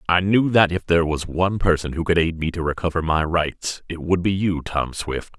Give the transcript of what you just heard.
I knew that if there was one person who could aid me to recover my rights, it would be you, Tom Swift.